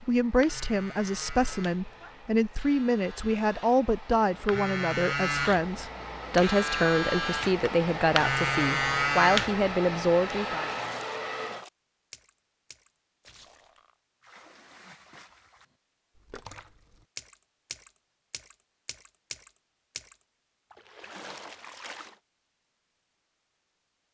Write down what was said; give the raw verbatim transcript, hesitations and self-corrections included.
We embraced him as a specimen, and in three minutes we had all but died for one another as friends. Dantes turned and perceived that they had got out to sea, while he had been absorbed in thought.